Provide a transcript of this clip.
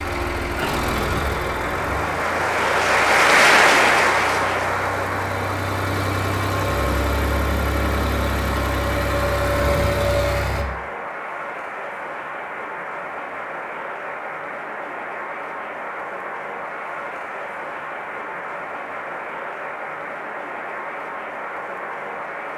(no speech)